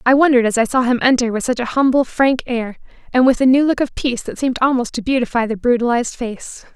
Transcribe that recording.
I wondered as I saw him enter with such a humble, frank air, and with a new look of peace that seemed almost to beautify the brutalized face.